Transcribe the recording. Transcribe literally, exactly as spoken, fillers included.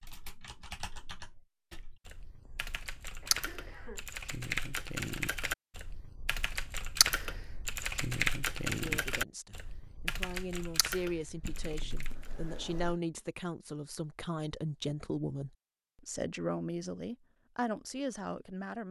Implying any more serious imputation than that she now needs the counsel of some kind and gentle woman. Said Jerome easily. I don't see as how it can matter